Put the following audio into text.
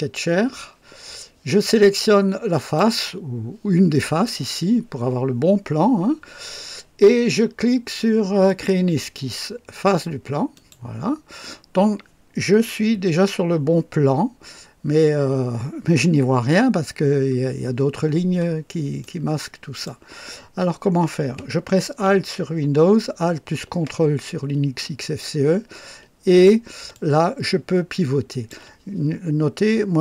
tête chère. Je sélectionne la face, ou une des faces ici, pour avoir le bon plan, hein, et je clique sur créer une esquisse, face du plan, voilà. Donc je suis déjà sur le bon plan, mais je n'y vois rien parce qu'il y a d'autres lignes qui masquent tout ça. Alors comment faire? Je presse Alt sur Windows, Alt plus CTRL sur Linux XFCE, et là je peux pivoter. Notez, moi